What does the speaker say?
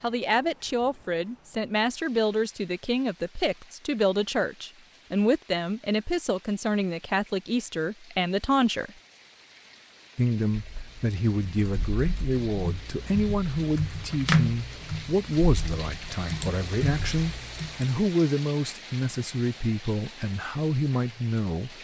how the abbot Ceolfrid sent master builders to the king of the Picts to build a church, and with them an epistle concerning the Catholic Easter and the tonsure. Kingdom that he would give a great reward to anyone who would teach him what was the right time for every action, and who were the most necessary people, and how he might know